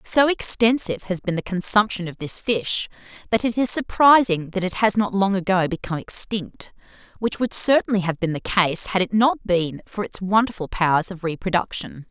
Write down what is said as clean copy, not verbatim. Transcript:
So extensive has been the consumption of this fish that it is surprising that it has not long ago become extinct, which would certainly have been the case had it not been for its wonderful powers of reproduction.